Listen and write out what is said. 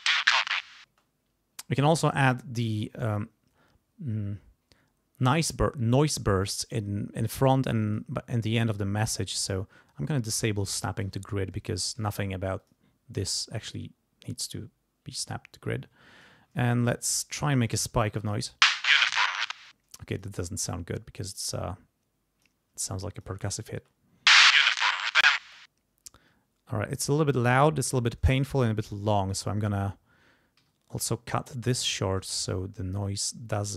We can also add the noise bursts in front and at the end of the message. So I'm going to disable snapping to grid because nothing about this actually needs to be snapped to grid. And let's try and make a spike of noise. Okay, that doesn't sound good because it's it sounds like a percussive hit. All right, it's a little bit loud, it's a little bit painful and a bit long, so I'm gonna also cut this short so the noise does